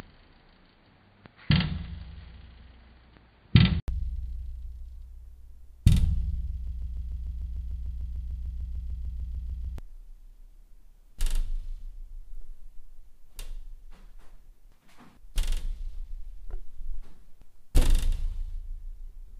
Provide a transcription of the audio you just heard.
(no speech)